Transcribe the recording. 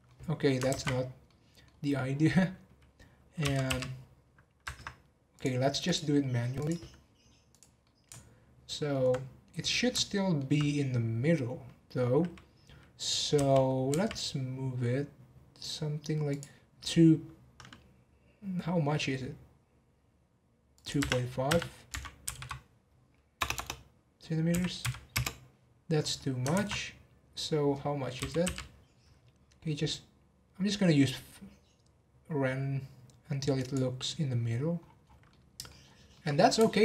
Okay, that's not the idea. And okay, let's just do it manually. So it should still be in the middle though. So let's move it something like to, how much is it? 2.5 centimeters. That's too much. So how much is that? Okay, I'm just gonna use run until it looks in the middle, and that's okay.